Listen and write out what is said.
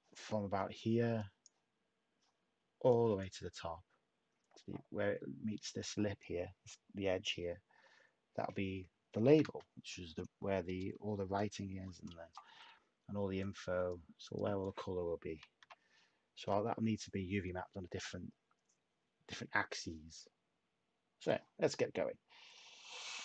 from about here all the way to the top, where it meets this lip here, the edge here. That'll be the label, which is where all the writing is and all the info, so where all the colour will be. So that'll need to be UV mapped on a different axes. So let's get going.